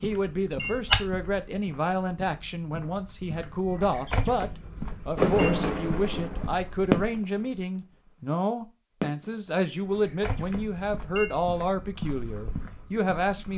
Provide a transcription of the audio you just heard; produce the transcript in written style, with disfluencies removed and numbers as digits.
He would be the first to regret any violent action when once he had cooled off, but, of course, if you wish it, I could arrange a meeting. No, Frances, as you will admit when you have heard all are peculiar. You have asked me